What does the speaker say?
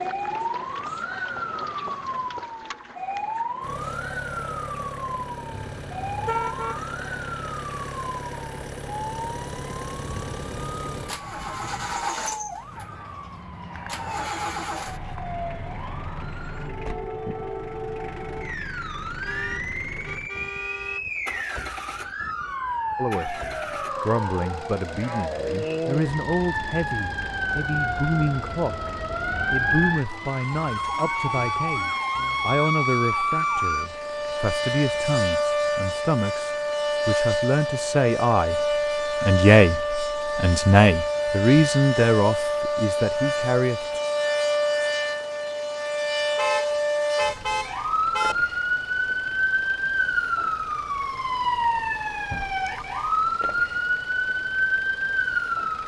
Grumbling but obediently, there is an old heavy booming clock. It boometh by night up to thy cave. I honour the refractory, fastidious tongues, and stomachs, which hath learned to say aye, and yea, and nay. The reason thereof is that he carrieth